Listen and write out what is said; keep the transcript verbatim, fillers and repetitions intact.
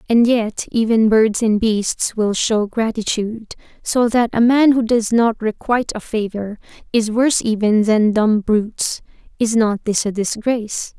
And yet, even birds and beasts will show gratitude, so that a man who does not requite a favor is worse even than dumb brutes. Is not this a disgrace?